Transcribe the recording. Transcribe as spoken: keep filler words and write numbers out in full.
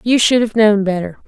You should have known better.